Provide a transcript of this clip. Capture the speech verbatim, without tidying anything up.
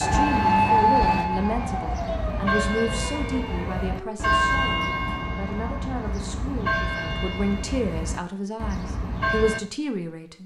extremely forlorn and lamentable, and was moved so deeply by the oppressive sorrow that another turn of the screw, he felt, would bring tears out of his eyes. He was deteriorating.